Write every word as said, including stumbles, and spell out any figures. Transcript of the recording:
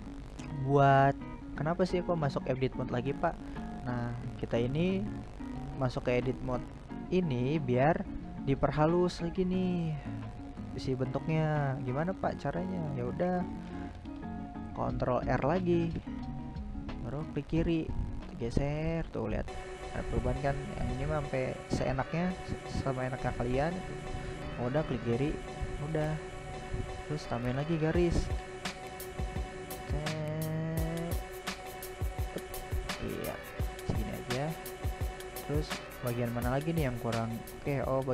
buat kenapa sih kok masuk edit mode lagi Pak? Nah, kita ini masuk ke edit mode ini biar diperhalus lagi nih si bentuknya. Gimana Pak caranya? Ya udah, Ctrl R lagi, baru klik kiri, geser tuh, lihat ada perubahan kan. Yang ini mah sampai seenaknya, sama enaknya kalian. Udah klik kiri, udah, terus tambahin lagi garis. Iya, segini aja. Terus bagian mana lagi nih yang kurang? Oke, oh